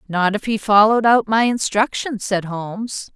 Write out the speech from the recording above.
"Not if he followed out my instructions," said Holmes.